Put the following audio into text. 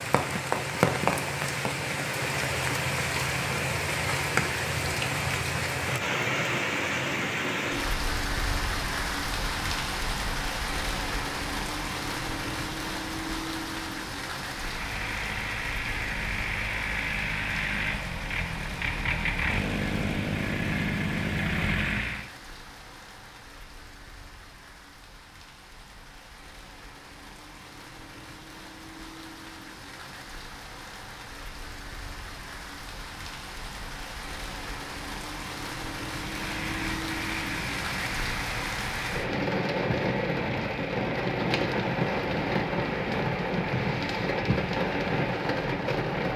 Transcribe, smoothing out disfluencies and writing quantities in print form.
(no speech)